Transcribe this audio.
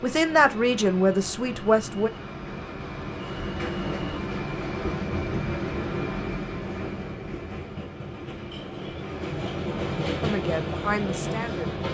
Within that region where the sweet west wind again behind the standard.